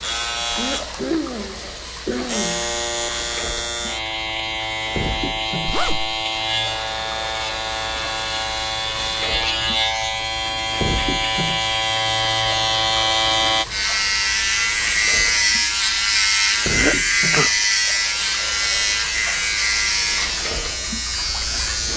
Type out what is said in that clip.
(no speech)